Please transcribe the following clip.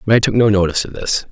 but I took no notice of this.